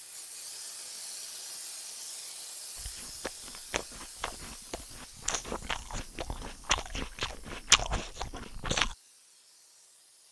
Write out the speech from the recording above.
(no speech)